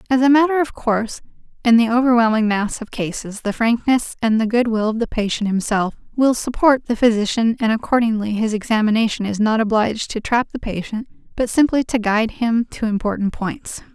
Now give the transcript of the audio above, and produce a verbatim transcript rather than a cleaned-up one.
As a matter of course, in the overwhelming mass of cases, the frankness and the goodwill of the patient himself will support the physician, and accordingly his examination is not obliged to trap the patient, but simply to guide him to important points.